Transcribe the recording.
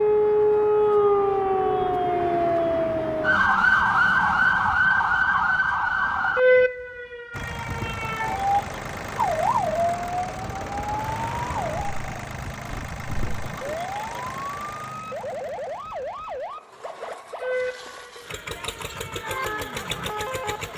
(no speech)